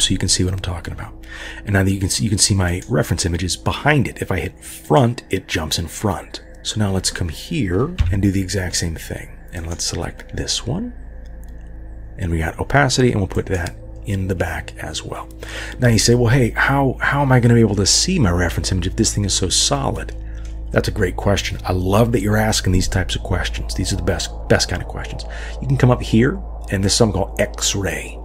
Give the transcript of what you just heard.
so you can see what I'm talking about. And now that you can see my reference images behind it. If I hit front, it jumps in front. So now let's come here and do the exact same thing. And let's select this one. And we got opacity, and we'll put that in the back as well. Now you say, well, hey, how am I going to be able to see my reference image if this thing is so solid? That's a great question. I love that you're asking these types of questions. These are the best kind of questions. You can come up here, and there's something called X-ray.